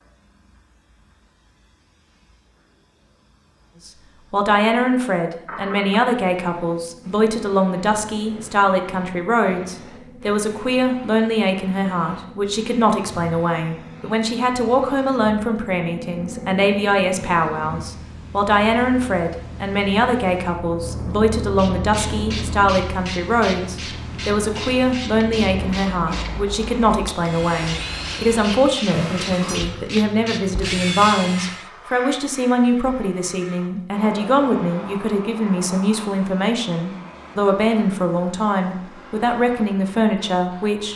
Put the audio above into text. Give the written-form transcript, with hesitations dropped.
While Diana and Fred, and many other gay couples, loitered along the dusky, starlit country roads, there was a queer, lonely ache in her heart, which she could not explain away. But when she had to walk home alone from prayer meetings and AVIS powwows, while Diana and Fred, and many other gay couples, loitered along the dusky, starlit country roads, there was a queer, lonely ache in her heart, which she could not explain away. It is unfortunate, returned he, that you have never visited the environs, for I wish to see my new property this evening, and had you gone with me, you could have given me some useful information, though abandoned for a long time, without reckoning the furniture which,